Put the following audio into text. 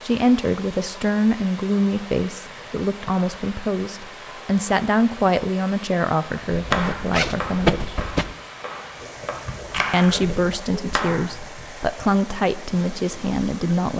She entered with a stern and gloomy face that looked almost composed, and sat down quietly on the chair offered her by Nikolai Parfenovitch. And she burst into tears, but clung tight to Mitya's hand and did not